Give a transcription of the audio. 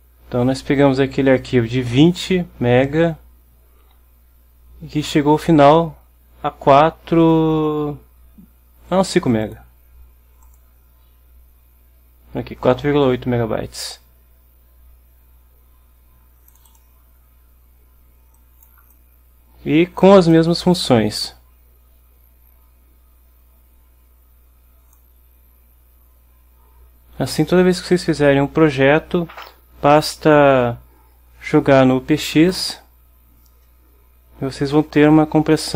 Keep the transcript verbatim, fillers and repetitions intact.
Então nós pegamos aquele arquivo de vinte mega que chegou ao final a quatro, não, cinco mega. Aqui, quatro vírgula oito megabytes. E com as mesmas funções. Assim, toda vez que vocês fizerem um projeto, basta jogar no U P X e vocês vão ter uma compressão